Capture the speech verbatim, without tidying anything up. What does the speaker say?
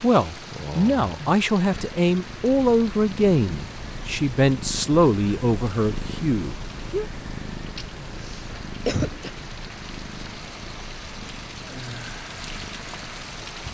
Well, now I shall have to aim all over again. She bent slowly over her cue.